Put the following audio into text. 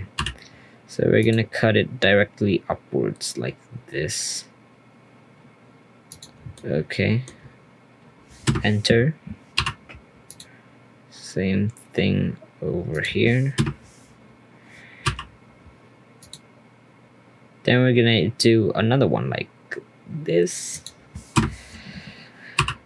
So we're gonna cut it directly upwards like this. Okay, enter. Same thing over here. Then we're gonna do another one like this.